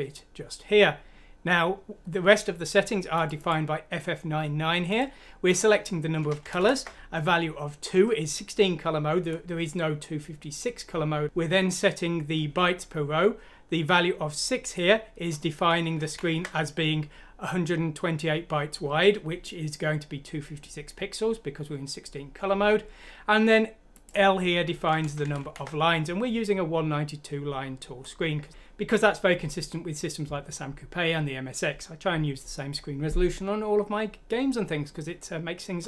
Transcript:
it just here. Now the rest of the settings are defined by FF99 here. We're selecting the number of colors. A value of 2 is 16 color mode. There is no 256 color mode. We're then setting the bytes per row. The value of 6 here is defining the screen as being 128 bytes wide, which is going to be 256 pixels because we're in 16 color mode. And then L here defines the number of lines, and we're using a 192 line tall screen because that's very consistent with systems like the Sam Coupe and the MSX. I try and use the same screen resolution on all of my games and things because it makes things